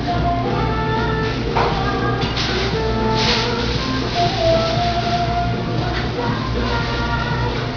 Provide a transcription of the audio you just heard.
(no speech)